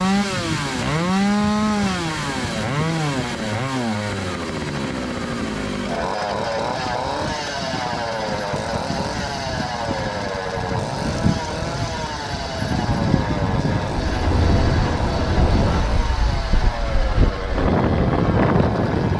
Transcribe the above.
(no speech)